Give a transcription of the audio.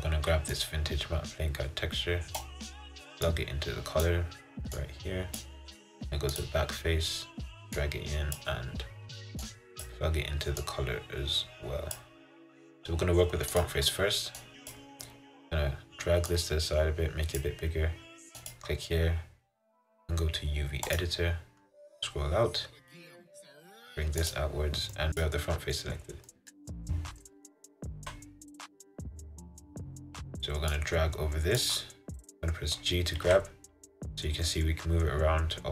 I'm gonna grab this vintage matte flame guide texture, plug it into the color right here, and go to the back face, drag it in and plug it into the color as well. So we're gonna work with the front face first. I'm gonna drag this to the side a bit, make it a bit bigger. Click here and go to UV editor, scroll out, bring this outwards, and we have the front face selected. So we're going to drag over this. I'm going to press G to grab, so you can see we can move it around